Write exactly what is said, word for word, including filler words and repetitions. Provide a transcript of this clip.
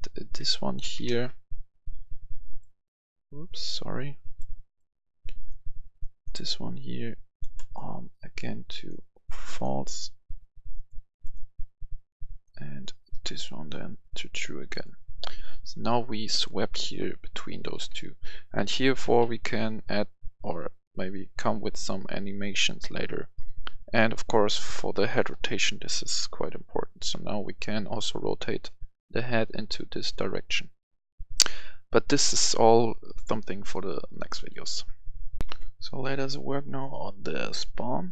this one here. Oops, sorry. This one here, um, again to false, and this one then to true again. So now we swap here between those two, and herefore we can add or maybe come with some animations later. And of course for the head rotation this is quite important. So now we can also rotate the head into this direction. But this is all something for the next videos. So let us work now on the spawn.